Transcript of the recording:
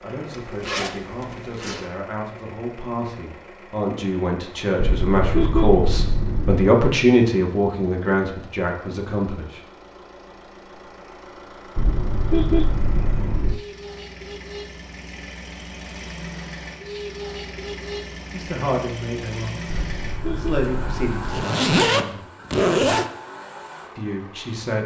I don't suppose there'll be half a dozen there out of the whole party. Aunt Ju went to church as a matter of course, and the opportunity of walking the grounds with Jack was accomplished. Mr. Harding made no answer, slowly proceeding to the View, she said,